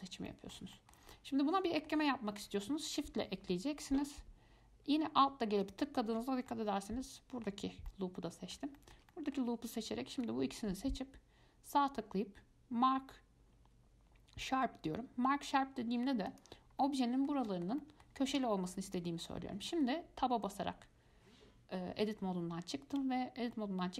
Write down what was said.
seçimi yapıyorsunuz. Şimdi buna bir ekleme yapmak istiyorsunuz. Shift ile ekleyeceksiniz. Yine altta gelip tıkladığınızda dikkat ederseniz buradaki loop'u da seçtim. Buradaki loop'u seçerek şimdi bu ikisini seçip sağ tıklayıp Mark Sharp diyorum. Mark Sharp dediğimde de objenin buralarının köşeli olmasını istediğimi söylüyorum. Şimdi tab'a basarak edit modundan çıktım ve edit modundan